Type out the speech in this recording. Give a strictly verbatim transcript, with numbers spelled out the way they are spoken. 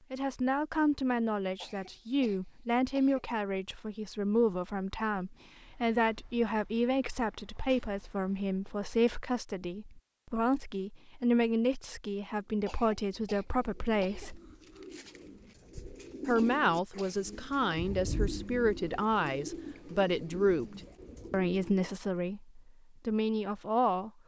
It has now come to my knowledge that you lent him your carriage for his removal from town, and that you have even accepted papers from him for safe custody. Vronsky and Magnitsky have been deported to their proper place." Her mouth was as kind as her spirited eyes, but it drooped. "Is necessary. The meaning of all